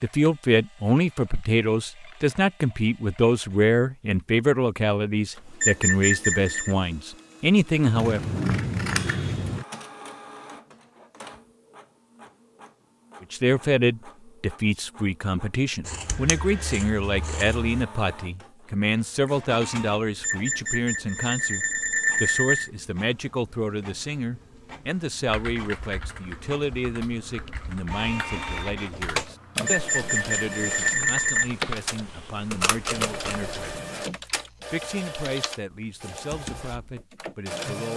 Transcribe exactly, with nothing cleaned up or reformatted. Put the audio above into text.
The field fit only for potatoes does not compete with those rare and favored localities that can raise the best wines. Anything, however, which they're feted defeats free competition. When a great singer like Adelina Patti commands several thousand dollars for each appearance in concert, the source is the magical throat of the singer, and the salary reflects the utility of the music in the minds of delighted hearers. Successful competitors are constantly pressing upon the marginal enterprise, fixing a price that leaves themselves a profit but is below